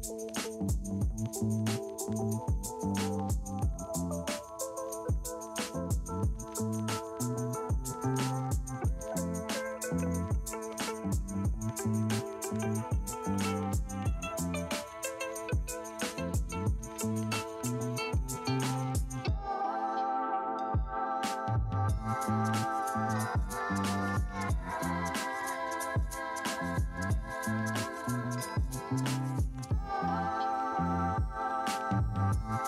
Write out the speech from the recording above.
(no speech)